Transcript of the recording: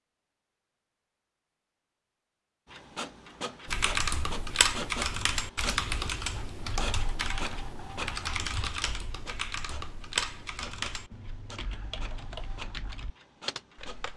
(no speech)